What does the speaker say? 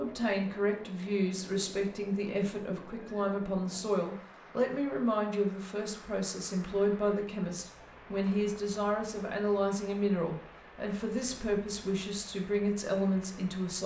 obtain correct views respecting the effect of quicklime upon the soil, let me remind you of the first process employed by the chemist when he is desirous of analysing a mineral, and for this purpose wishes to bring its elements into a